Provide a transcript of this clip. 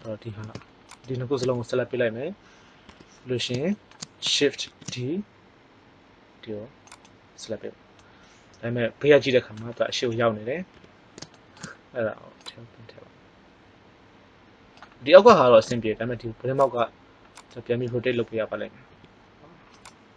ဒီနှစ်ခုစလုံးကို select ပေးလိုက်မယ်လို့ရှိရင် shift D ဒီကို select ပေးဒါပေမဲ့ဘေးကကြည့်တဲ့ခါမှာသူအရှိကိုရောက်နေတယ်အဲ့ဒါကိုထည့်ပါဒီအောက်ကဟာတော့အဆင်ပြေဒါပေမဲ့ဒီဘယ်မောက်ကပြန်ပြီး rotate လုပ်ပေးရပါလိမ့်မယ်